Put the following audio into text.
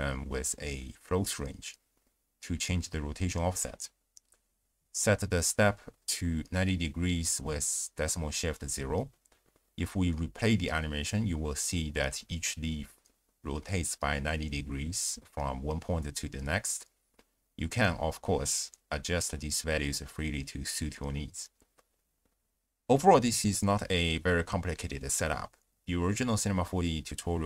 with a float range to change the rotation offset. Set the step to 90 degrees with decimal shift 0. If we replay the animation, you will see that each leaf rotates by 90 degrees from one point to the next. You can, of course, adjust these values freely to suit your needs. Overall, this is not a very complicated setup. The original Cinema 4D tutorial